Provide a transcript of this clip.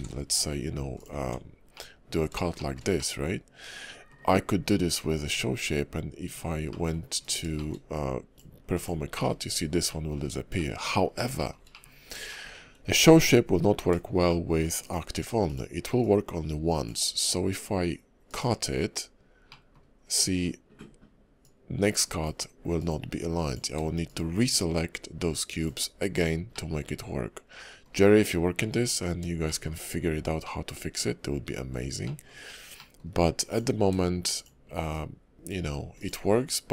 let's say, you know, do a cut like this, right? I could do this with a show shape, and if I went to perform a cut, you see this one will disappear. However, a show shape will not work well with active only. It will work only once. So if I cut it, see, next cut will not be aligned. I will need to reselect those cubes again to make it work. Jerry, if you work in this and you guys can figure it out how to fix it, that would be amazing. But at the moment, you know, it works,